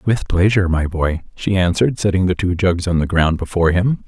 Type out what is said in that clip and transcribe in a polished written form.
"With pleasure, my boy," she answered, setting the 2 jugs on the ground before him.